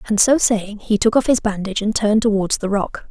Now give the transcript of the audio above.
and so saying he took off his bandage and turned towards the rock.